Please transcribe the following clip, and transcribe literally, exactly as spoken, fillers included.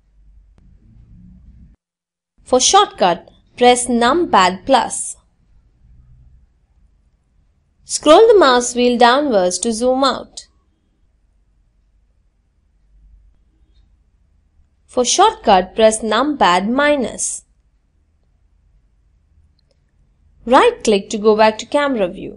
For shortcut, press numpad plus. Scroll the mouse wheel downwards to zoom out. For shortcut, press numpad minus. Right-click to go back to camera view.